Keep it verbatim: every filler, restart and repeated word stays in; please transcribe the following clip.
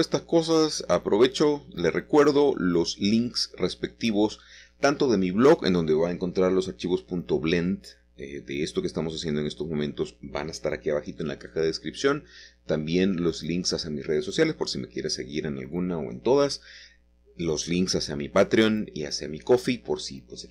estas cosas, aprovecho, le recuerdo los links respectivos, tanto de mi blog, en donde va a encontrar los archivos .blend eh, de esto que estamos haciendo en estos momentos, van a estar aquí abajito en la caja de descripción. También los links hacia mis redes sociales, por si me quieres seguir en alguna o en todas. Los links hacia mi Patreon y hacia mi Ko-fi, por si pues,